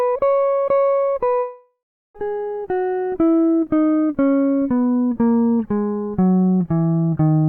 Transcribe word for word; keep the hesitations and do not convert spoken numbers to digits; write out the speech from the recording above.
(no speech)